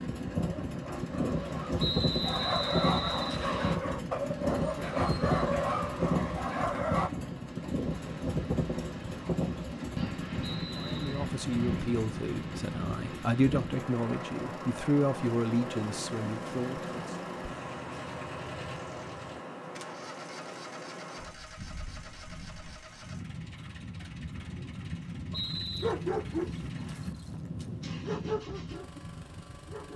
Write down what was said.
You appeal to, said I do not acknowledge you. You threw off your allegiance when you fought us.